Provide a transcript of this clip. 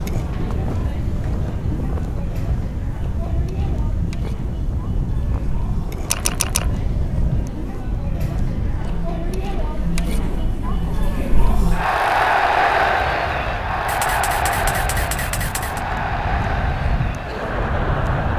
(no speech)